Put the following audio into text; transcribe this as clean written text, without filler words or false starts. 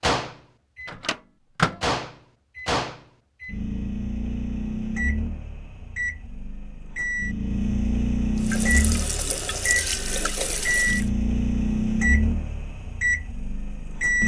(no speech)